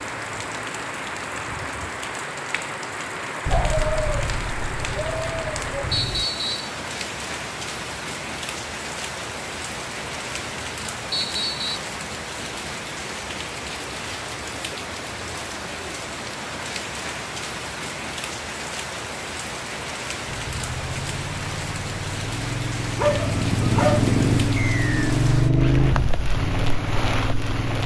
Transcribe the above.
(no speech)